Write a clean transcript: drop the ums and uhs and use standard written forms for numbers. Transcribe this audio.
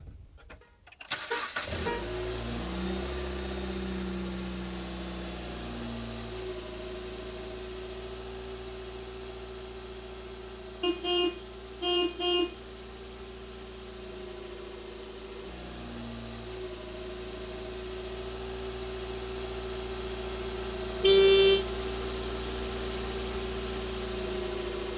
(no speech)